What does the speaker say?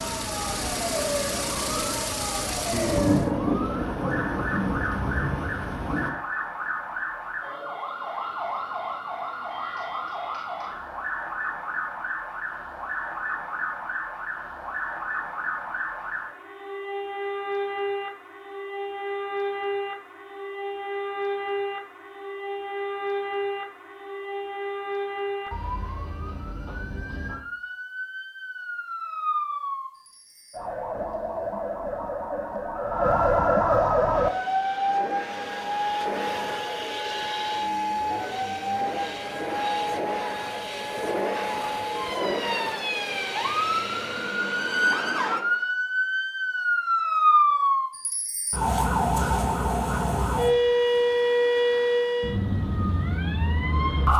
(no speech)